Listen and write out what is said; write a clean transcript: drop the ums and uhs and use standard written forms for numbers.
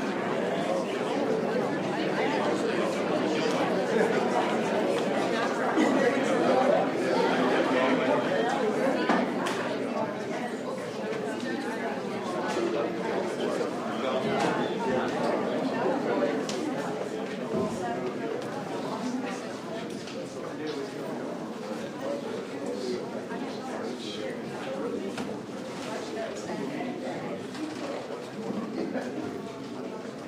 (no speech)